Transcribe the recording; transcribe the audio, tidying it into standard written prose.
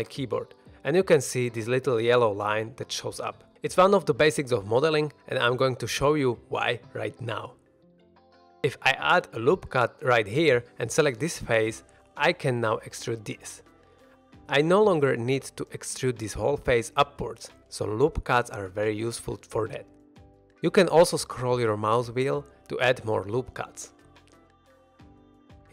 the keyboard. And you can see this little yellow line that shows up. It's one of the basics of modeling, and I'm going to show you why right now. If I add a loop cut right here and select this face, I can now extrude this. I no longer need to extrude this whole face upwards, so loop cuts are very useful for that. You can also scroll your mouse wheel to add more loop cuts.